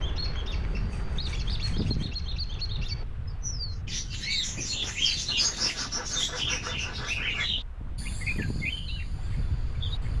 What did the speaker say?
(no speech)